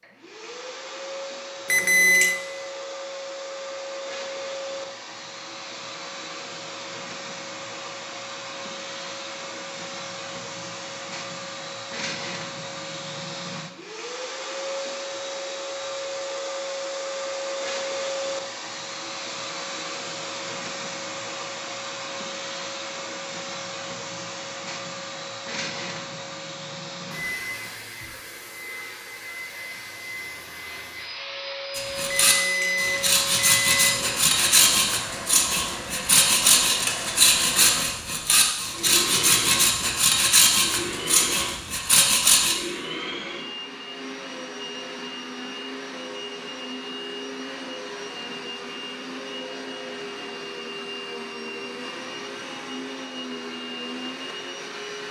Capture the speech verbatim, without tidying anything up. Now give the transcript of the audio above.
(no speech)